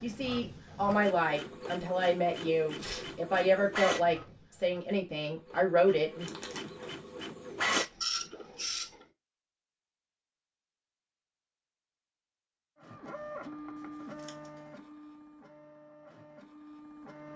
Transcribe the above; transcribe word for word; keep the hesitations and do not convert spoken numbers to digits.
You see, all my life, until I met you, if I ever felt like saying anything, I wrote it and